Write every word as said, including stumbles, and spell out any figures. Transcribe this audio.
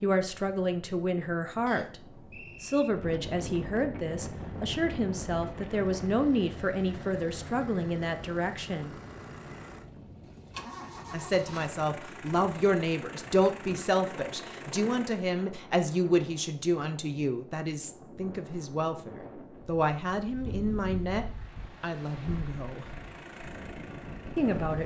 You are struggling to win her heart." Silverbridge, as he heard this, assured himself that there was no need for any further struggling in that direction. I said to myself, love your neighbors, don't be selfish. Do unto him as you would he should do unto you. That is, think of his welfare. Though I had him in my net, I let him go. Thinking about it